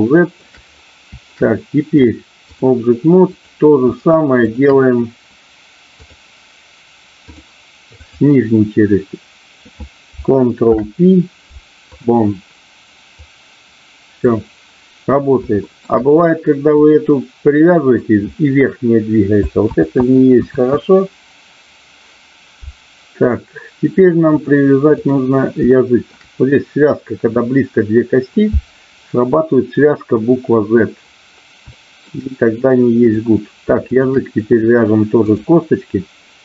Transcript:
Web. Так, теперь Object Mode. То же самое делаем с нижней челюстью. Ctrl-P, Bond. Все, работает. А бывает, когда вы эту привязываете и верхняя двигается. Вот это не есть хорошо. Так, теперь нам привязать нужно язык. Вот здесь связка, когда близко две кости, срабатывает связка буква Z. И тогда не есть good. Так, язык теперь вяжем тоже к косточке.